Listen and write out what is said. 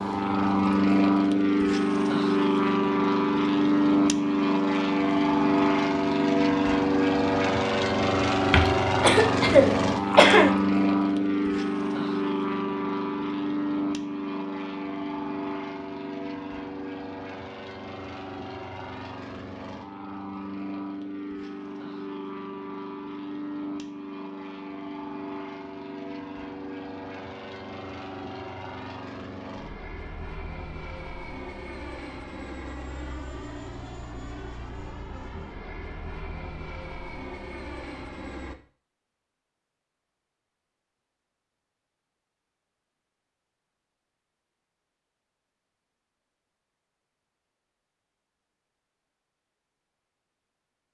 (no speech)